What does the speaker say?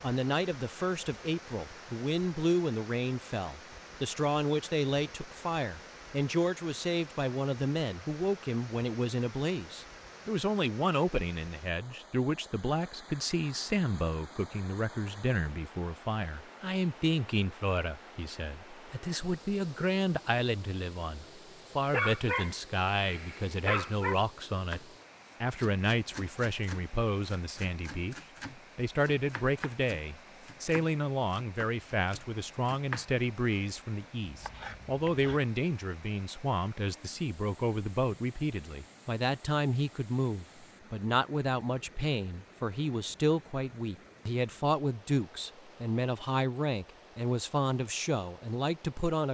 On the night of the 1st of April, the wind blew and the rain fell. The straw in which they lay took fire, and George was saved by one of the men, who woke him when it was in a blaze. There was only one opening in the hedge, through which the blacks could see Sambo cooking the wreckers' dinner before a fire. "I am thinking, Flora," he said, "that this would be a grand island to live on. Far better than Skye, because it has no rocks on it." After a night's refreshing repose on the sandy beach, they started at break of day, sailing along very fast with a strong and steady breeze from the east, although they were in danger of being swamped as the sea broke over the boat repeatedly. By that time he could move, but not without much pain, for he was still quite weak. He had fought with dukes and men of high rank, and was fond of show, and liked to put on a